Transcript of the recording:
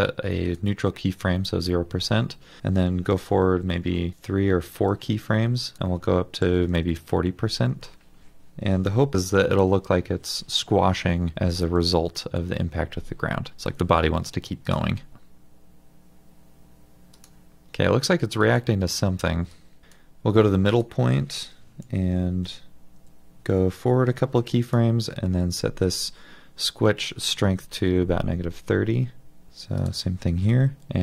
a neutral keyframe, so 0%, and then go forward maybe 3 or 4 keyframes, and we'll go up to maybe 40%. And the hope is that it'll look like it's squashing as a result of the impact with the ground. It's like the body wants to keep going. Okay, it looks like it's reacting to something. We'll go to the middle point and go forward a couple of keyframes and then set this squelch strength to about -30. So same thing here.